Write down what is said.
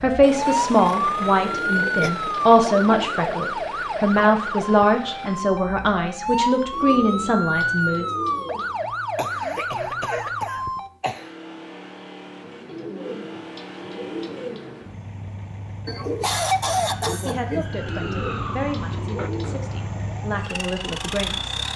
Her face was small, white and thin, also much freckled. Her mouth was large, and so were her eyes, which looked green in sunlight and moods. He had looked at 20, very much as he looked at 16, lacking a little of the brains.